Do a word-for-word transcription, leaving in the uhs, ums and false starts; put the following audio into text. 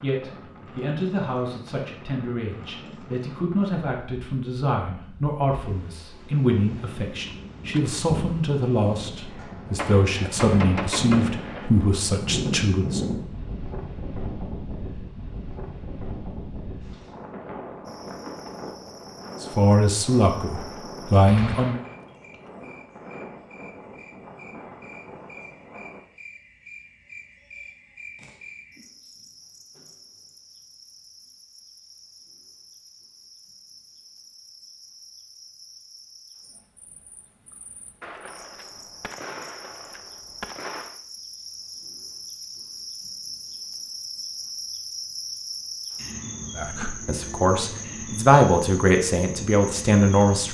Yet he entered the house at such a tender age that he could not have acted from design nor artfulness in winning affection. She was softened to the last, as though she had suddenly perceived who was such the chosen. As far as Sulaco, lying on Of course, it's valuable to a great saint to be able to stand enormous stress.